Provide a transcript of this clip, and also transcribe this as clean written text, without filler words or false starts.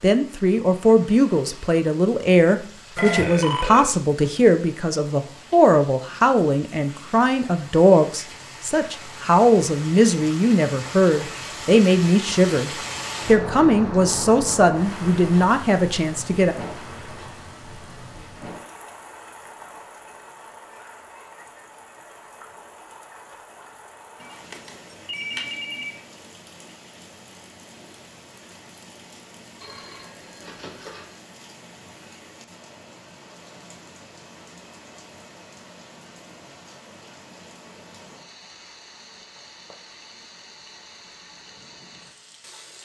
Then 3 or 4 bugles played a little air, which it was impossible to hear because of the horrible howling and crying of dogs. Such howls of misery you never heard. They made me shiver. Their coming was so sudden we did not have a chance to get up.